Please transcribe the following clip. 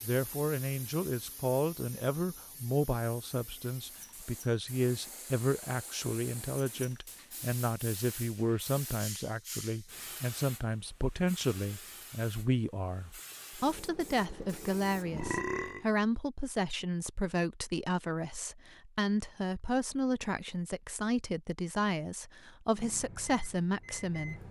Therefore, an angel is called an ever-mobile substance, because he is ever actually intelligent, and not as if he were sometimes actually and sometimes potentially, as we are. After the death of Galerius, her ample possessions provoked the avarice, and her personal attractions excited the desires of his successor Maximin.